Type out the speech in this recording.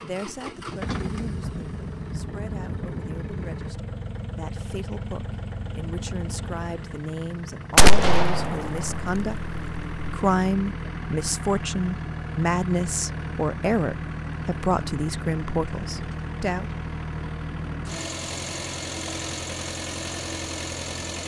There sat the clerk reading a newspaper, spread out over the open register, that fatal book in which are inscribed the names of all those whom misconduct, crime, misfortune, madness, or error have brought to these grim portals. Doubt,